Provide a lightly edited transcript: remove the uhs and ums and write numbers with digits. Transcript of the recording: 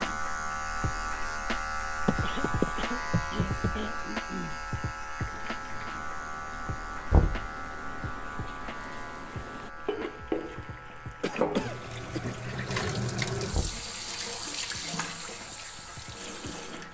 (no speech)